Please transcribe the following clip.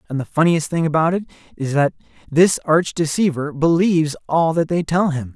And the funniest thing about it is that this arch-deceiver believes all that they tell him.